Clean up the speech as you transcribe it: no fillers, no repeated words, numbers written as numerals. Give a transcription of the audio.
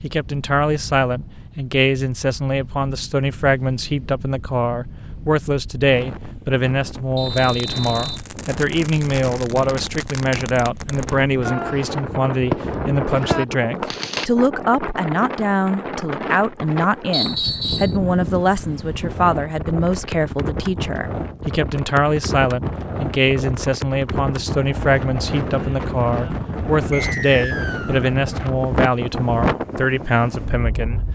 He kept entirely silent, and gazed incessantly upon the stony fragments heaped up in the car, worthless to day, but of inestimable value to morrow. At their evening meal the water was strictly measured out, and the brandy was increased in quantity in the punch they drank. To look up and not down, to look out and not in, had been one of the lessons which her father had been most careful to teach her. He kept entirely silent, and gazed incessantly upon the stony fragments heaped up in the car, worthless to day, but of inestimable value to morrow. 30 pounds of pemmican,